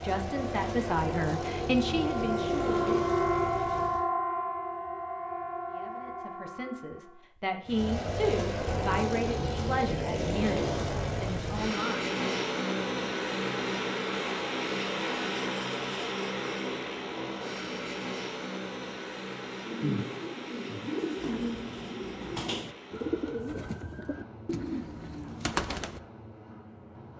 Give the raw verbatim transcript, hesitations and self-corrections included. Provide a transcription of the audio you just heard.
Justin sat beside her, and she had been sure that it the evidence of her senses that he, too, vibrated with pleasure at the nearness, and his whole mind